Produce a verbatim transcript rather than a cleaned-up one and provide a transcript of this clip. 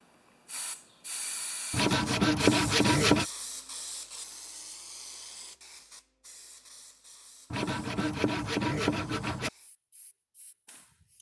(no speech)